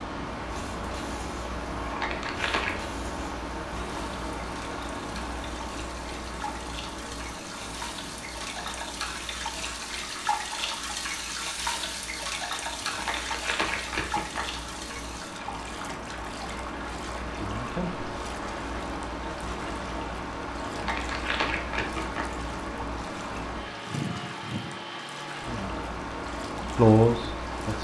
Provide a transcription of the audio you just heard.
Floors.